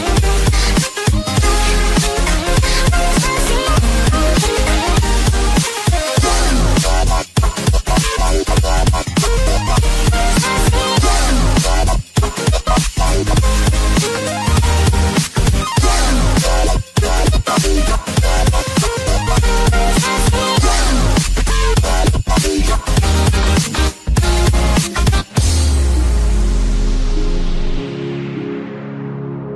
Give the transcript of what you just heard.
(no speech)